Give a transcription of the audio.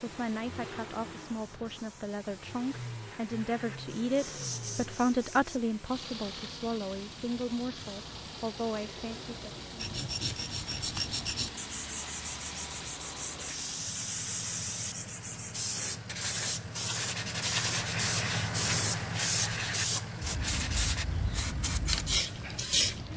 With my knife I cut off a small portion of the leather trunk and endeavored to eat it, but found it utterly impossible to swallow a single morsel, although I fancied that...